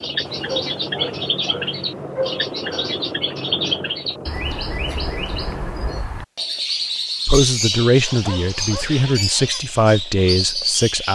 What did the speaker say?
Proposes the duration of the year to be 365 days, 6 hours.